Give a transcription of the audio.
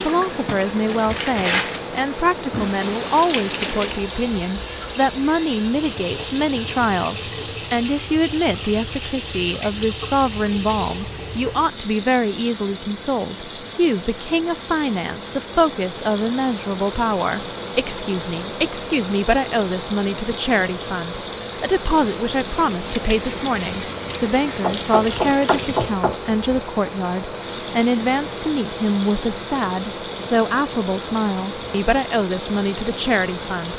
Philosophers may well say, and practical men will always support the opinion, that money mitigates many trials, and if you admit the efficacy of this sovereign balm, you ought to be very easily consoled. You, the king of finance, the focus of immeasurable power. Excuse me, but I owe this money to the charity fund, a deposit which I promised to pay this morning. The banker saw the carriage of the Count enter the courtyard, and advanced to meet him with a sad, though affable smile. But I owe this money to the charity fund,